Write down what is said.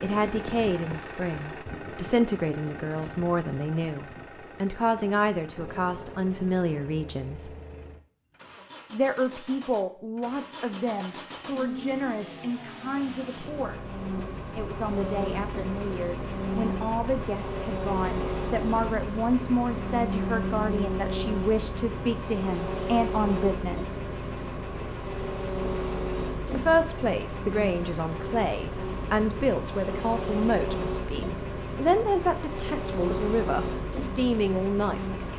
It had decayed in the spring, disintegrating the girls more than they knew, and causing either to accost unfamiliar regions. There are people, lots of them, who are generous and kind to the poor. It was on the day after New Year's, when all the guests had gone, that Margaret once more said to her guardian that she wished to speak to him, and on business. In the first place, the Grange is on clay, and built where the castle moat must have been. Then there's that detestable little river, steaming all night like a